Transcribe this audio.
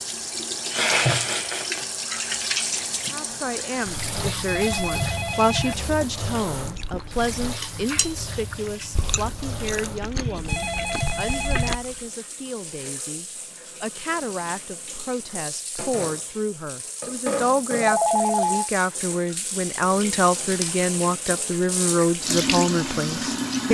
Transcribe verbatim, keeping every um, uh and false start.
Try M, if there is one, while she trudged home, a pleasant, inconspicuous, fluffy-haired young woman, undramatic as a field daisy. A cataract of protest poured through her. It was a dull gray afternoon a week afterwards when Alan Telford again walked up the river road to the Palmer place.